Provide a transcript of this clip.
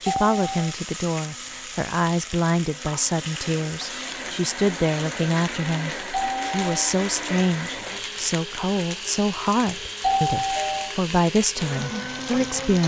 She followed him to the door, her eyes blinded by sudden tears. She stood there looking after him. He was so strange, so cold, so hard. For by this time, her experience